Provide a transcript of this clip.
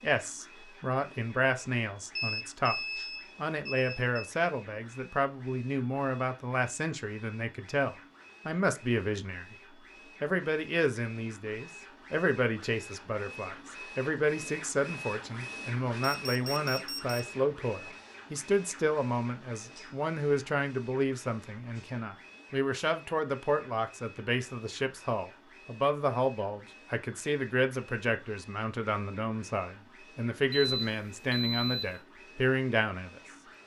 S, wrought in brass nails, on its top. On it lay a pair of saddlebags that probably knew more about the last century than they could tell. I must be a visionary. Everybody is in these days. Everybody chases butterflies. Everybody seeks sudden fortune, and will not lay one up by slow toil. He stood still a moment as one who is trying to believe something and cannot. We were shoved toward the port locks at the base of the ship's hull. Above the hull bulge, I could see the grids of projectors mounted on the dome side, and the figures of men standing on the deck, peering down at us.